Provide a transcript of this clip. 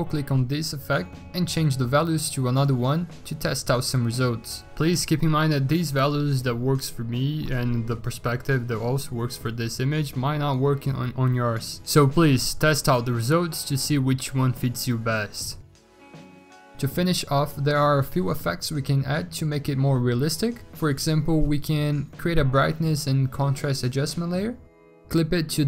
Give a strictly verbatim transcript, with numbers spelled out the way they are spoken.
Click on this effect and change the values to another one to test out some results. Please keep in mind that these values that works for me and the perspective that also works for this image might not work on, on yours. So please test out the results to see which one fits you best. To finish off, there are a few effects we can add to make it more realistic. For example, we can create a brightness and contrast adjustment layer, clip it to